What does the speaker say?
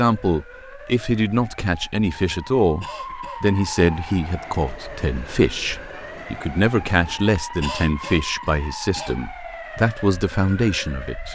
example, if he did not catch any fish at all, then he said he had caught 10 fish. He could never catch less than 10 fish by his system. That was the foundation of it.